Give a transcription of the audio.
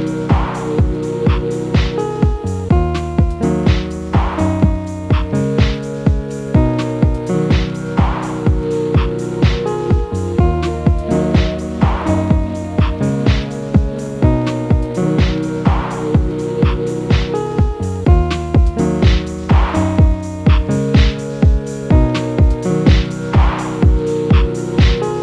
(no speech)